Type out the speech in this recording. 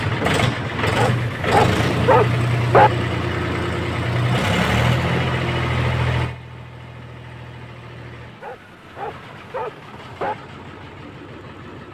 (no speech)